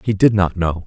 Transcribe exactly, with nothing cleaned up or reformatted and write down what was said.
He did not know.